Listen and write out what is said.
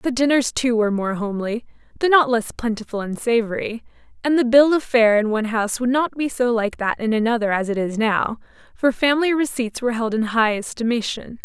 The dinners, too, were more homely, though not less plentiful and savory, and the bill of fare in one house would not be so like that in another as it is now, for family receipts were held in high estimation.